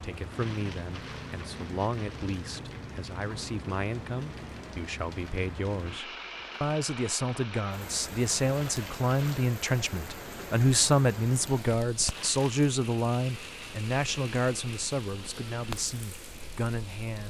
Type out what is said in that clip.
Take it from me then, and so long at least as I receive my income, you shall be paid yours. Eyes of the assaulted guards, the assailants had climbed the entrenchment, on whose summit municipal guards, soldiers of the line, and National Guards from the suburbs could now be seen, gun in hand,